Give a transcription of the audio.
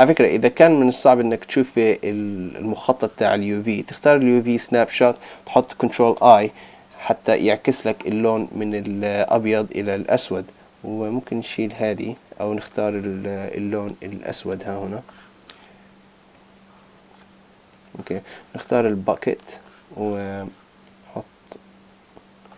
على فكرة إذا كان من الصعب إنك تشوف المخطط تاع اليو في، تختار اليو في سناب شوت، تحط كنترول اي حتى يعكس لك اللون من الأبيض إلى الأسود. وممكن نشيل هذه أو نختار اللون الأسود. ها هنا اوكي، نختار الباكيت ونحط